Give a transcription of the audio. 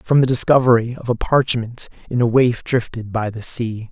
from the discovery of a parchment in a waif drifted by the sea.